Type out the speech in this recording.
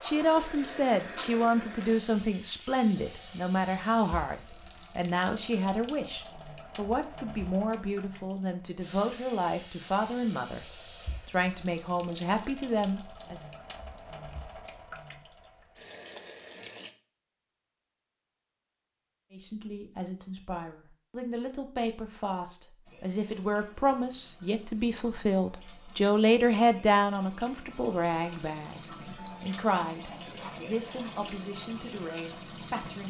She'd often said she wanted to do something splendid, no matter how hard, and now she had her wish, for what could be more beautiful than to devote her life to father and mother, trying to make home as happy to them as patiently as its inspirer, holding the little paper fast, as if it were a promise yet to be fulfilled. Jo laid her head down on a comfortable rag bag and cried, as if in opposition to the rain pattering